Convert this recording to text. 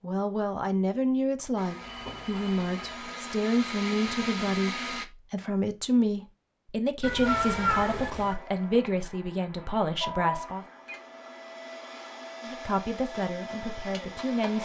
Well, I never knew its like," he remarked, staring from me to the body, and from it to me. In the kitchen, Susan caught up a cloth and vigorously began to polish a brass bottle. She had copied this letter and prepared the 2 manuscripts